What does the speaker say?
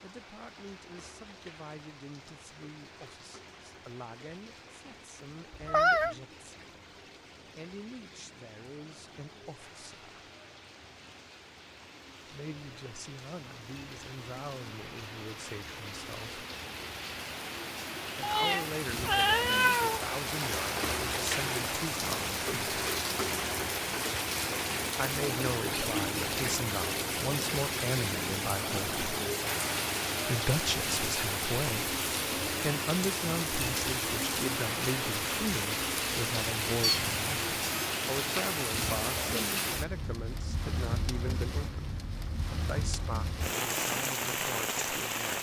The department is subdivided into 3 offices: Lagen, Flotsam, and Jetsam. And in each there is an officer. Lady Jessiana, these invalidly, he would say to himself. An hour later, he had 1,000 yards, descended 2 pounds. I made no reply, but hastened on, once more animated by hope. The Duchess was halfway. An underground passage which did not lead to the kingdom was not on board. Our traveling box and medicaments had not even been opened. Dice spot